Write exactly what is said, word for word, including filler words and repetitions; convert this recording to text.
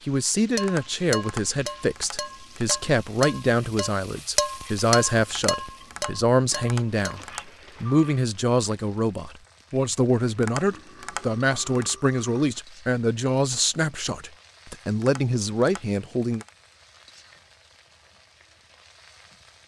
He was seated in a chair with his head fixed, his cap right down to his eyelids, his eyes half shut, his arms hanging down, moving his jaws like a robot. Once the word has been uttered, the mastoid spring is released, and the jaws snap shut. And letting his right hand holding